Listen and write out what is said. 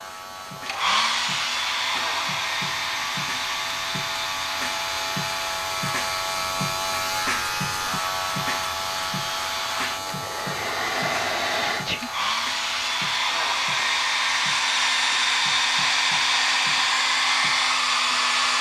(no speech)